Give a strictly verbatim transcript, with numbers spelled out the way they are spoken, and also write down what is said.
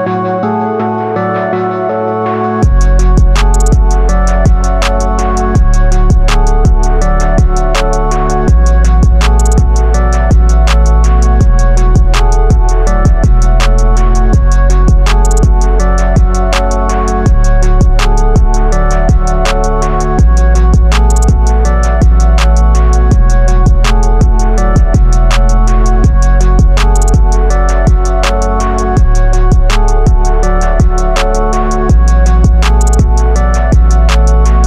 (no speech)